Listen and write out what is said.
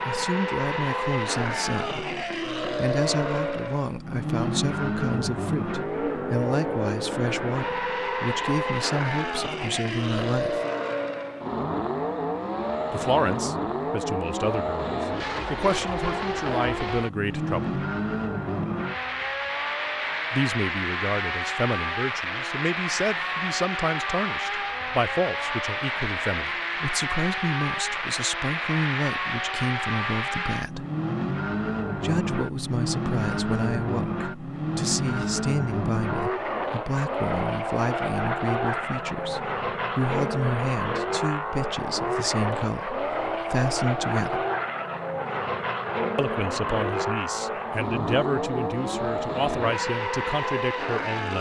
I soon dried my clothes in the sun, and as I walked along, I found several kinds of fruit, and likewise fresh water, which gave me some hopes of preserving my life. To Florence, as to most other girls, the question of her future life had been a great trouble. These may be regarded as feminine virtues, and may be said to be sometimes tarnished by faults which are equally feminine. What surprised me most was a sparkling light which came from above the bed. Judge what was my surprise when I awoke, to see, standing by me, a black woman of lively and agreeable features, who held in her hand 2 bitches of the same color, fastened together. Eloquence upon his niece, and endeavor to induce her to authorize him to contradict her own